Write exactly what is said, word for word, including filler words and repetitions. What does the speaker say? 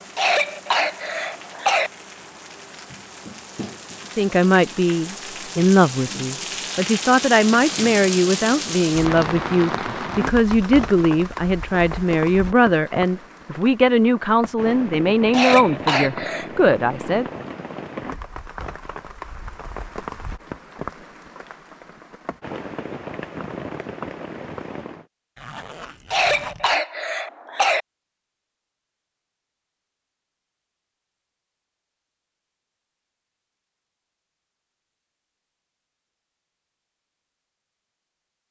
think I might be in love with you, but you thought that I might marry you without being in love with you, because you did believe I had tried to marry your brother, and if we get a new council in, they may name their own figure. Good, I said.